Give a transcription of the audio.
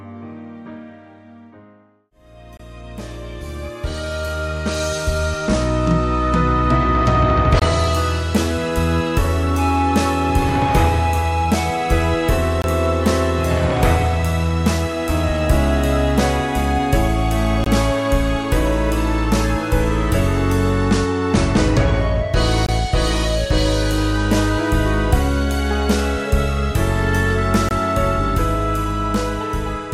(no speech)